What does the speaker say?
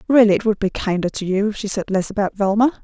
Really, it would be kinder to you if she said less about Velma.